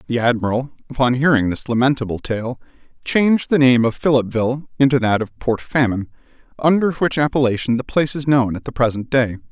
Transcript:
The admiral, upon hearing this lamentable tale, changed the name of Philippeville into that of Port Famine, under which appellation the place is known at the present day.